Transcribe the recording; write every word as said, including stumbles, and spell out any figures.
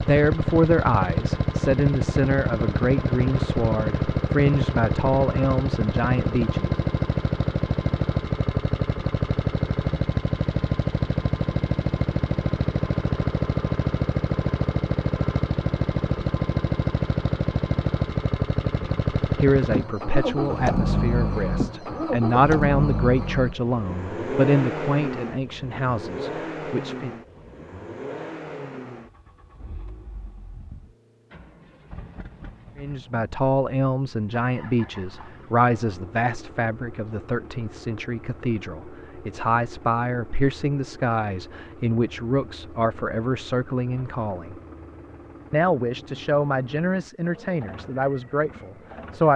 There before their eyes, set in the center of a great green sward, fringed by tall elms and giant beeches, here is a perpetual atmosphere of rest, and not around the great church alone, but in the quaint and ancient houses which fit. Fringed by tall elms and giant beeches, rises the vast fabric of the thirteenth century cathedral, its high spire piercing the skies in which rooks are forever circling and calling. Now wish to show my generous entertainers that I was grateful, so I